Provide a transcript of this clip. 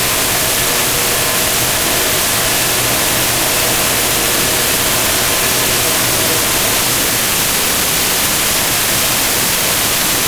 (no speech)